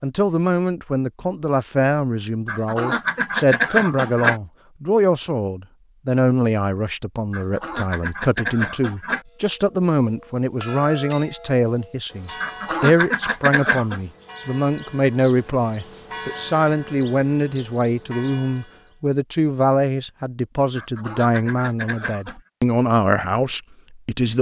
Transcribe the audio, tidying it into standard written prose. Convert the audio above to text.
until the moment when the Comte de la Fère, resumed Raoul, said, "Come, Bragelonne, draw your sword." Then only I rushed upon the reptile and cut it in two, just at the moment when it was rising on its tail and hissing. Ere it sprang upon me. The monk made no reply, but silently wended his way to the room where the two valets had deposited the dying man on a bed. "On our house, it is the